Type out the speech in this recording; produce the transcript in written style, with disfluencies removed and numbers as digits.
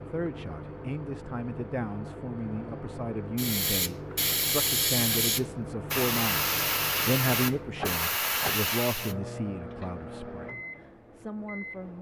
Third shot, aimed this time at the downs forming the upper side of Union Bay, struck the sand at a distance of 4 miles. Then, having ricocheted, it was lost in the sea in a cloud of spray. Someone from